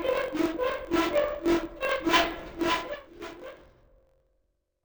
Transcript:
(no speech)